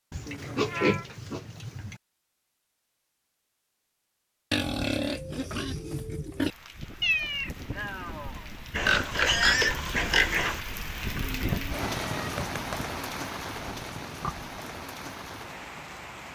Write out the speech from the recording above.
(no speech)